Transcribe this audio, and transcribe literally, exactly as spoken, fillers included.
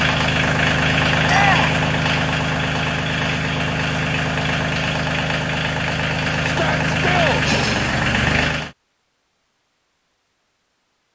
Stand still!